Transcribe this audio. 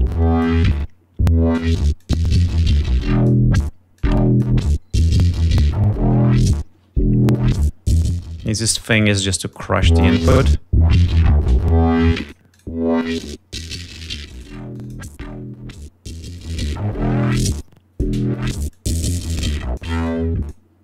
Easiest thing is just to crush the input.